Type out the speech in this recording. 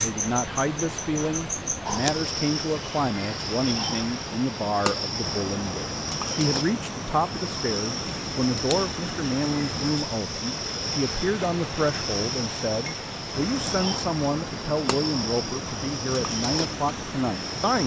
They did not hide this feeling. Matters came to a climax one evening in the bar of the Bull and Wig. He had reached the top of the stairs when the door of Mr. Manley's room opened. He appeared on the threshold and said, "Will you send someone to tell William Roper to be here at 9 o'clock tonight?" "Fine!"